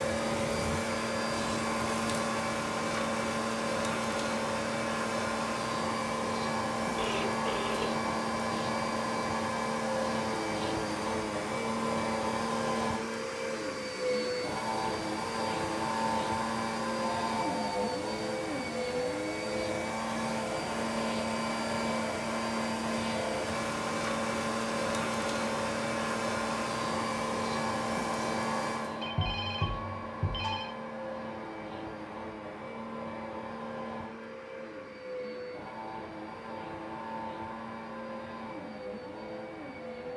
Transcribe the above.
(no speech)